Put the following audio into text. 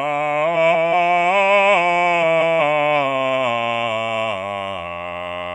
(no speech)